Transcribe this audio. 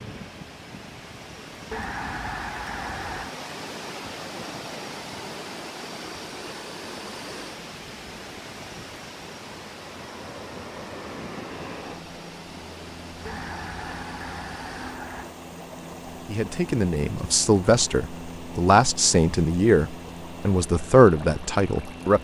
He had taken the name of Sylvester, the last saint in the year, and was the third of that title.